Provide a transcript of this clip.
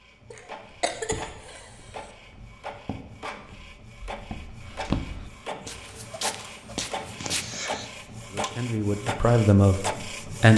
Henry would deprive them of